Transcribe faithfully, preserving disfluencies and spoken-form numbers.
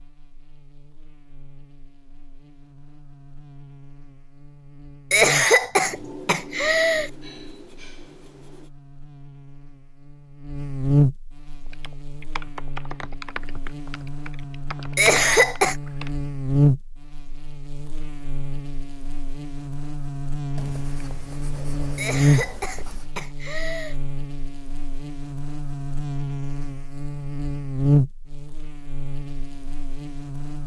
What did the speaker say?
(no speech)